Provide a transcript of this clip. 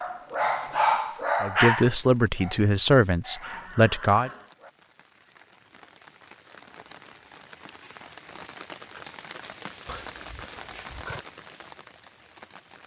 I give this liberty to his servants. Let God